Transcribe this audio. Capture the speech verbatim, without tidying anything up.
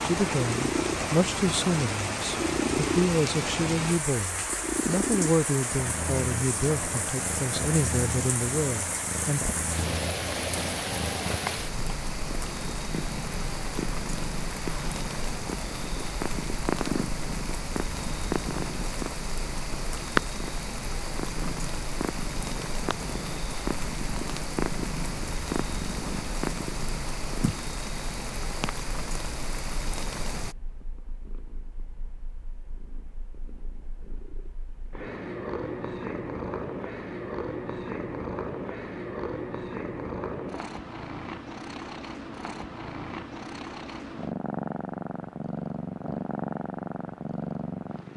She began, much to Solomon's, to feel as if she were newborn. Nothing worthy of being called a new birth can take place anywhere but in the world, and